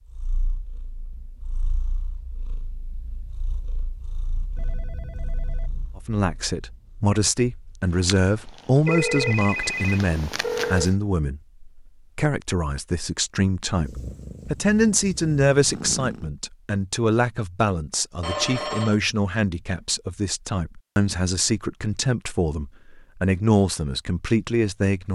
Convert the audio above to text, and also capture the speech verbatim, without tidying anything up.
Often lacks it. Modesty and reserve, almost as marked in the men as in the women, characterize this extreme type. A tendency to nervous excitement and to a lack of balance are the chief emotional handicaps of this type. Sometimes has a secret contempt for them and ignores them as completely as they ignore